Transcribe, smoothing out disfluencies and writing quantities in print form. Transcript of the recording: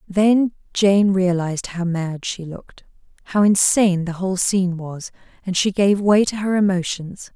Then Jane realized how mad she looked, how insane the whole scene was, and she gave way to her emotions.